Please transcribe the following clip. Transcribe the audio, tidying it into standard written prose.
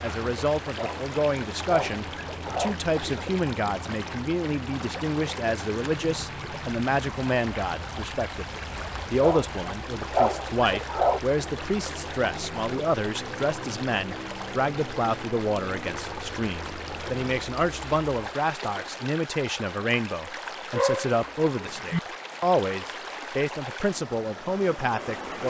As a result of the foregoing discussion, the two types of human gods may conveniently be distinguished as the religious and the magical man god, respectively. The oldest woman, or the priest's wife, wears the priest's dress, while the others, dressed as men, drag the plow through the water against the stream. Then he makes an arched bundle of grass stalks in imitation of a rainbow, and sets it up over the stage, always based on the principle of homeopathic or